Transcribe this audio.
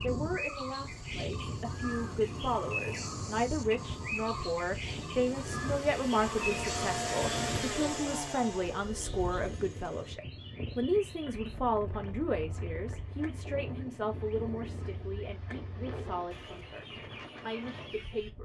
There were in the last place a few good followers, neither rich nor poor, famous nor yet remarkably successful, with whom he was friendly on the score of good fellowship. When these things would fall upon Drouet's ears, he would straighten himself a little more stiffly and eat with solid comfort. I must the paper.